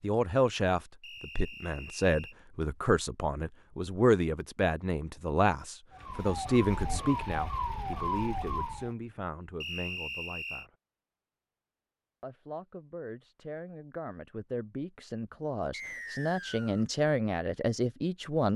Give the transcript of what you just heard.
The old hell shaft, the pitman said, with a curse upon it, was worthy of its bad name to the last, for though Stephen could speak now, he believed it would soon be found to have mangled the life out. A flock of birds tearing a garment with their beaks and claws, snatching and tearing at it as if each one